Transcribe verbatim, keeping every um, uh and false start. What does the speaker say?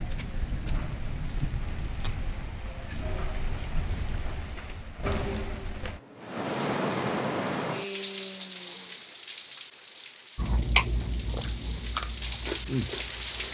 Mm.